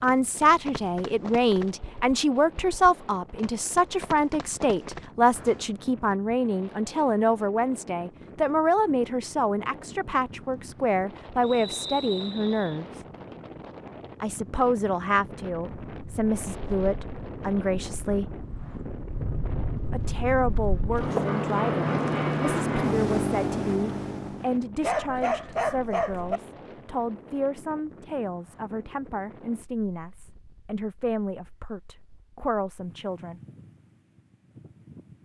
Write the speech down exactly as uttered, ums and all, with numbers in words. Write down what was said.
On Saturday, it rained, and she worked herself up into such a frantic state, lest it should keep on raining until and over Wednesday, that Marilla made her sew an extra patchwork square by way of steadying her nerves. "I suppose it'll have to," said Missus Blewett ungraciously. A terrible worksome driver, Missus Peter was said to be, and discharged servant girls told fearsome tales of her temper and stinginess, and her family of pert, quarrelsome children.